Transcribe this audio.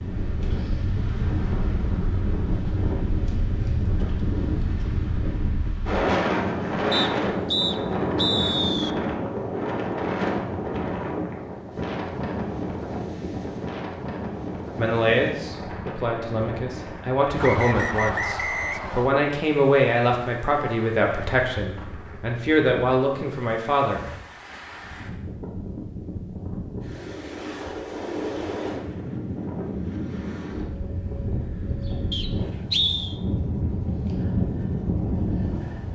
Menelaus, replied Telemachus, I want to go home at once, for when I came away I left my property without protection, and fear that while looking for my father...